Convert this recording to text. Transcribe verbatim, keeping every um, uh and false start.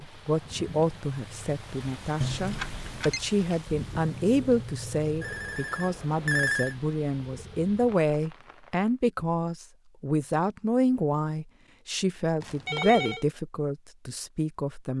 what she ought to have said to Natasha, but she had been unable to say it because Mademoiselle Bourienne was in the way, and because, without knowing why, she felt it very difficult to speak of the